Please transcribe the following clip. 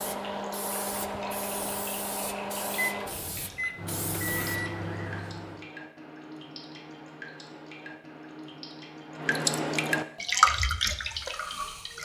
(no speech)